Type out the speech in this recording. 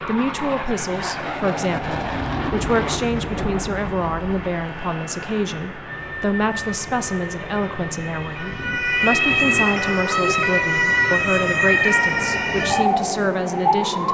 The mutual epistles, for example, which were exchanged between Sir Everard and the Baron upon this occasion, though matchless specimens of eloquence in their way, must be consigned to merciless oblivion, or heard at a great distance, which seemed to serve as an addition to